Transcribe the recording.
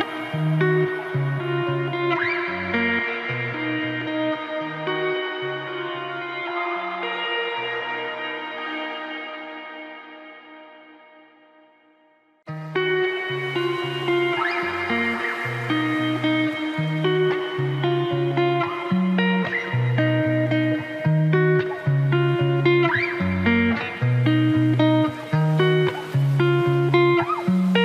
(no speech)